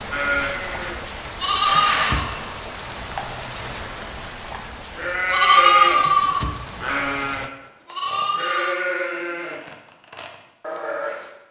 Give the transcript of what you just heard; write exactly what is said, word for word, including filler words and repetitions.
(no speech)